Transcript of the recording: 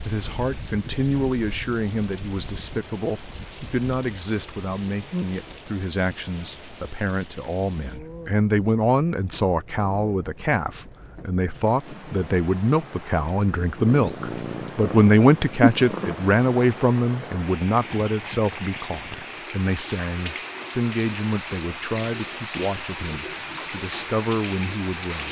but his heart continually assuring him that he was despicable. He could not exist without making it, through his actions, apparent to all men. And they went on and saw a cow with a calf, and they thought that they would milk the cow and drink the milk. But when they went to catch it, it ran away from them and would not let itself be caught. And they sang, engagement they would try to keep watch of him, to discover when he would run.